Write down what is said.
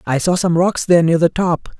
I saw some rocks there near the top.